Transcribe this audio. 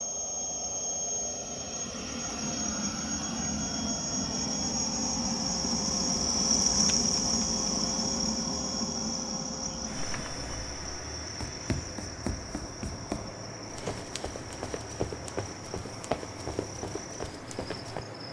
(no speech)